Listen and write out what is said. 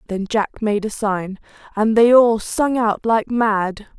Then Jack made a sign, and they all sung out like mad,